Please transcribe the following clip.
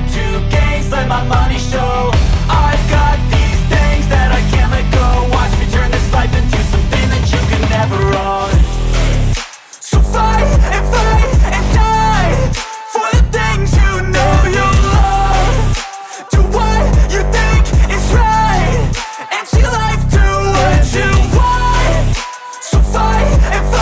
Two games, let my money show. I've got these things that I can't let go. Watch me turn this life into something that you can never own. So fight and die for the things you know you love. Do what you think is right and see life do what you want. So fight and